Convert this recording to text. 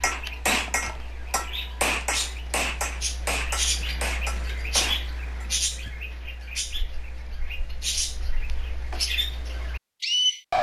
(no speech)